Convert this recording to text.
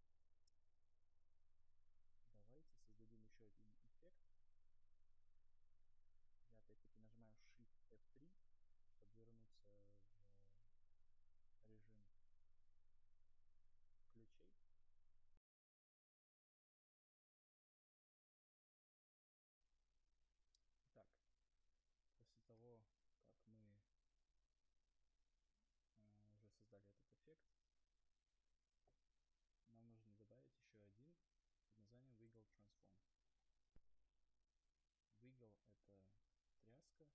Давайте создадим еще один эффект. Я опять-таки нажимаю Shift F3, чтобы вернуться в режим ключей. Так, после того, как мы уже создали этот эффект, нам нужно добавить еще один под названием Wiggle Transform. Wiggle — это тряска,